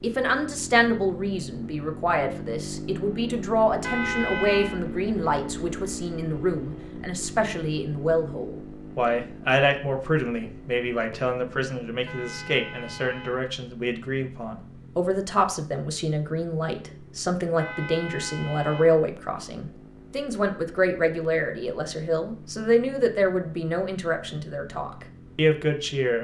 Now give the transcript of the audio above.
If an understandable reason be required for this, it would be to draw attention away from the green lights which were seen in the room, and especially in the well hole. Why, I'd act more prudently, maybe by telling the prisoner to make his escape in a certain direction that we had agreed upon. Over the tops of them was seen a green light, something like the danger signal at a railway crossing. Things went with great regularity at Lesser Hill, so they knew that there would be no interruption to their talk. Be of good cheer.